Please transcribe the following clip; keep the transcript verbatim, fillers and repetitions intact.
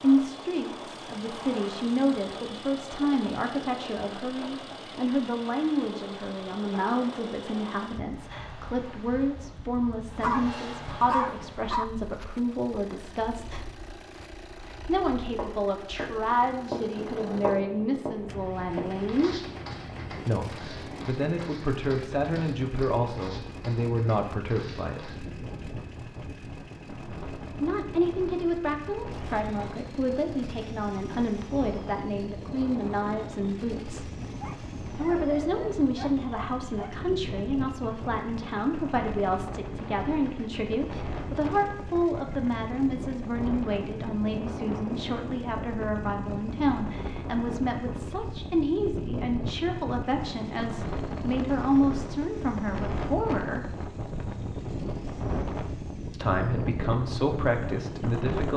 In the streets of the city, she noted for the first time the architecture of Hurry and heard the language of Hurry on the mouths of its inhabitants. Clipped words, formless sentences, potted expressions of approval or disgust. No one capable of tragedy could have married Missus Langley. No, but then it would perturb Saturn and Jupiter also, and they were not perturbed by it. Not anything to do with Bracknell? Cried Margaret, who had lately taken on an unemployed of that name to clean the knives and boots. However, there's no reason we shouldn't have a house in the country and also a flat in town, provided we all stick together and contribute. With a heart full of the matter, Missus Vernon waited on Lady Susan shortly after her arrival in town, and was met with such an easy and cheerful affection as made her almost turn from her with horror. Time had become so practiced in the difficult